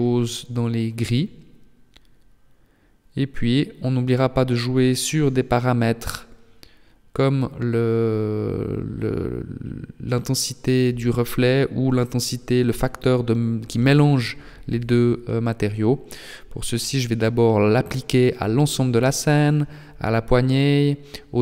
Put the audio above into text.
choses dans les grilles. Et puis, on n'oubliera pas de jouer sur des paramètres comme l'intensité du reflet ou l'intensité, le facteur qui mélange les deux matériaux. Pour ceci, je vais d'abord l'appliquer à l'ensemble de la scène, à la poignée,